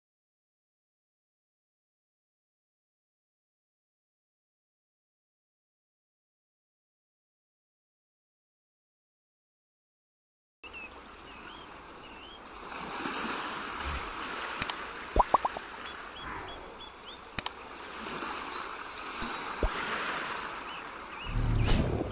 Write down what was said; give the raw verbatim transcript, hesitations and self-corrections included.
(no speech)